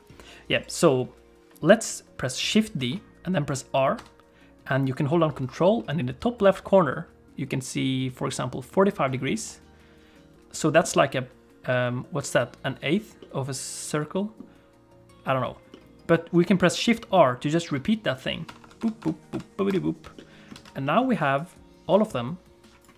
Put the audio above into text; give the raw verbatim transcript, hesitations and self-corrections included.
Yeah, so let's press Shift D and then press R, and you can hold down Control, and in the top left corner, you can see, for example, forty-five degrees. So that's like a, um, what's that, an eighth of a circle? I don't know. But we can press Shift R to just repeat that thing. Boop, boop, boop, boop, boop. And now we have all of them